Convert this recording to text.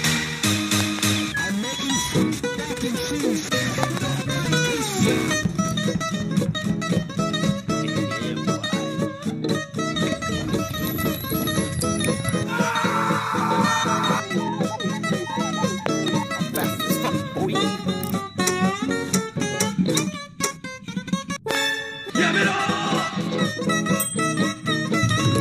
(no speech)